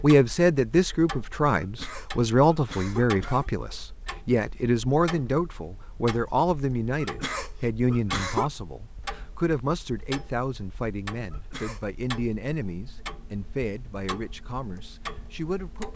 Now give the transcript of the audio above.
We have said that this group of tribes was relatively very populous. Yet it is more than doubtful whether all of them united, had union been possible, could have mustered 8,000 fighting men, fed by Indian enemies and fed by a rich commerce. She would have put